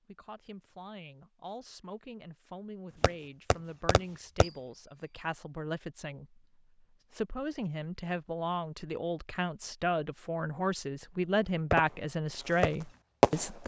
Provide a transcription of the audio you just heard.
We caught him flying, all smoking and foaming with rage, from the burning stables of the Castle Berlifitzing. Supposing him to have belonged to the old Count's stud of foreign horses, we led him back as an estray.